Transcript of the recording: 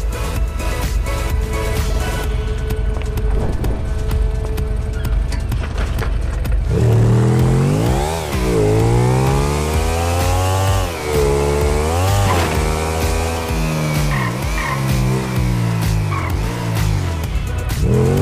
(no speech)